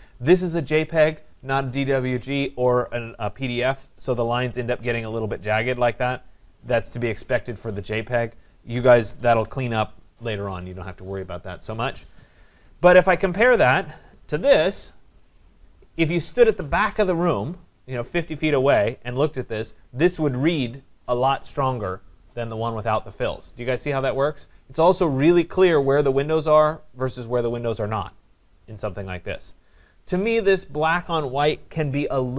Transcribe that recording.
This is a JPEG, not a DWG or a PDF, so the lines end up getting a little bit jagged like that. That's to be expected for the JPEG. You guys, that'll clean up later on. You don't have to worry about that so much. But if I compare that to this, if you stood at the back of the room, 50 feet away and looked at this, this would read a lot stronger than the one without the fills. Do you guys see how that works? It's also really clear where the windows are versus where the windows are not in something like this. To me, this black on white can be a